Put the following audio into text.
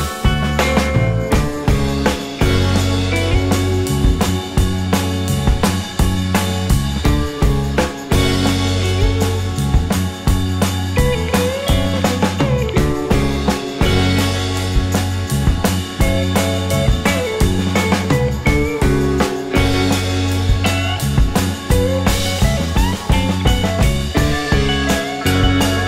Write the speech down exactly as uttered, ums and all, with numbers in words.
(no speech)